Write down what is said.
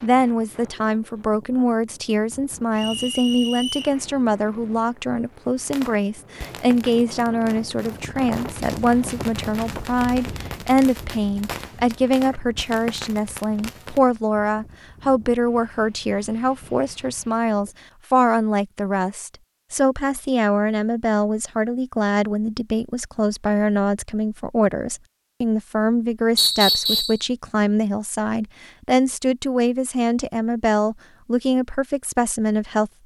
Then was the time for broken words, tears, and smiles as Amy leant against her mother, who locked her in a close embrace and gazed on her in a sort of trance, at once of maternal pride and of pain, at giving up her cherished nestling. Poor Laura! How bitter were her tears, and how forced her smiles, far unlike the rest. So passed the hour, and Emma Bell was heartily glad when the debate was closed by Arnaud's coming for orders, the firm, vigorous steps with which he climbed the hillside, then stood to wave his hand to Emma Bell, looking a perfect specimen of health